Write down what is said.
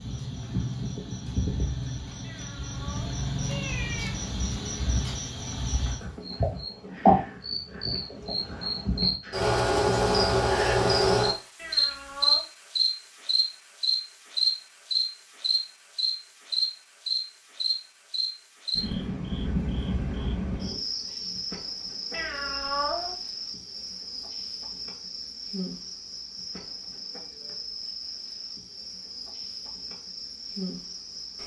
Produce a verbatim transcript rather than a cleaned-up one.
Hmm. Hmm.